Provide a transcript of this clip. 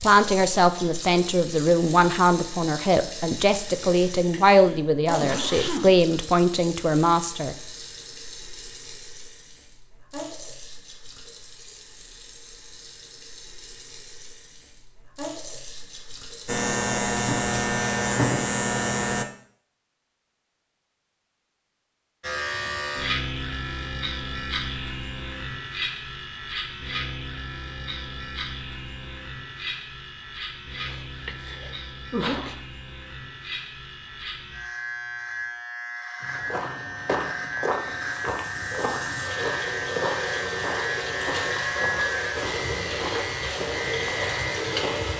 planting herself in the centre of the room, one hand upon her hip, and gesticulating wildly with the other, she exclaimed, pointing to her master.